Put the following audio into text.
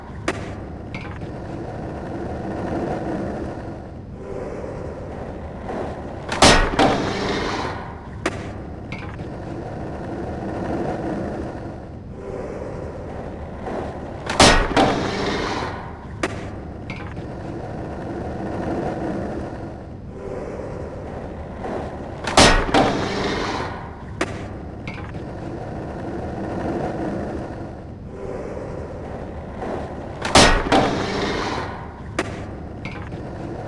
(no speech)